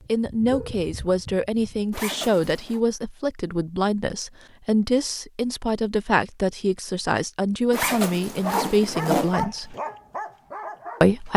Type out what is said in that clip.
In no case was there anything to show that he was afflicted with blindness, and this in spite of the fact that he exercised undue autonomy in the spacing of lines.